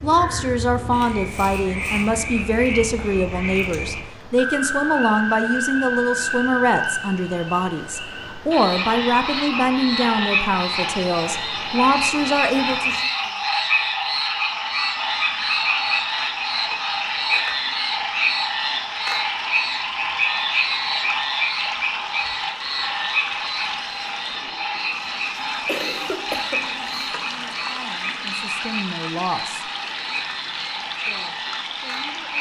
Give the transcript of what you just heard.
Lobsters are fond of fighting and must be very disagreeable neighbors. They can swim along by using the little swimmerettes under their bodies, or by rapidly bending down their powerful tails. Lobsters are able to sustain no loss.